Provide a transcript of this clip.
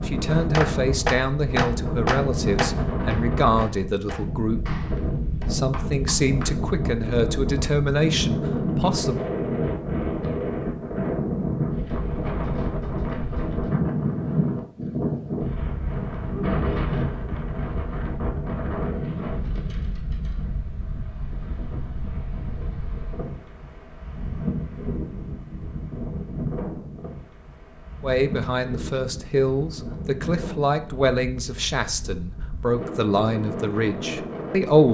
She turned her face down the hill to her relatives and regarded the little group. Something seemed to quicken her to a determination possible. Way behind the first hills, the cliff-like dwellings of Shaston broke the line of the ridge. The old